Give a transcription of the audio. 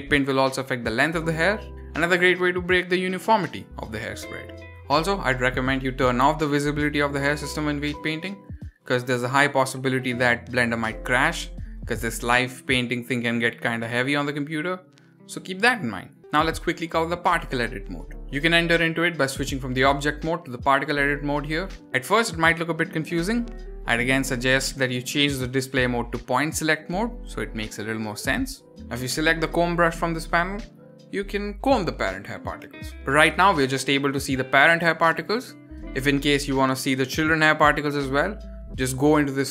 paint will also affect the length of the hair. Another great way to break the uniformity of the hair spread. Also, I'd recommend you turn off the visibility of the hair system when weight painting, because there's a high possibility that Blender might crash, because this live painting thing can get kinda heavy on the computer. So keep that in mind. Now let's quickly cover the particle edit mode. You can enter into it by switching from the object mode to the particle edit mode here. At first it might look a bit confusing. I'd again suggest that you change the display mode to point select mode so it makes a little more sense. If you select the comb brush from this panel, you can comb the parent hair particles. But right now we're just able to see the parent hair particles. If in case you want to see the children hair particles as well, just go into this